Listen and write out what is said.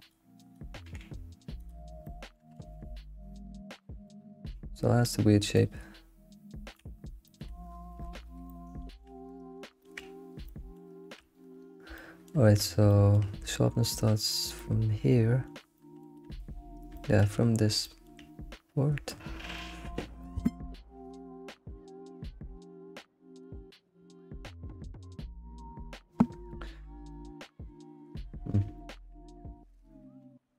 So that's a weird shape. Alright, so sharpness starts from here. Yeah, from this port.